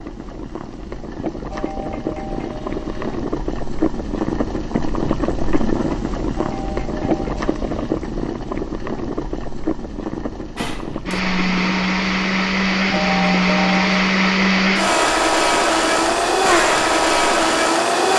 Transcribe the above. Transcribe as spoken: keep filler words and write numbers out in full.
(no speech)